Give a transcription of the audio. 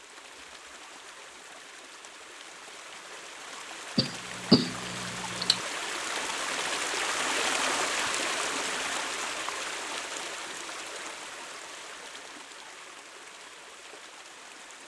(no speech)